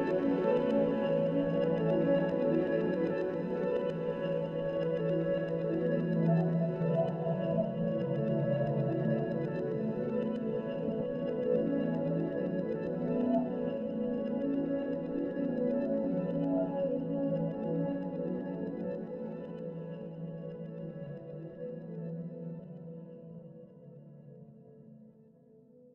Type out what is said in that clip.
(no speech)